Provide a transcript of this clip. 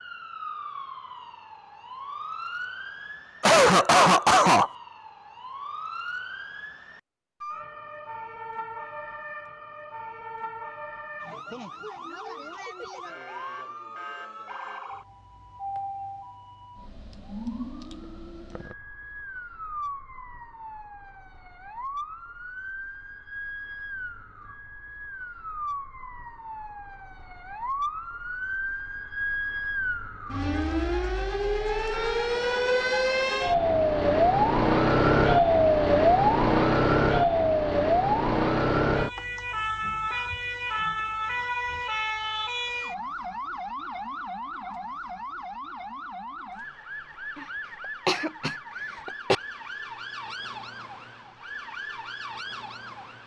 (no speech)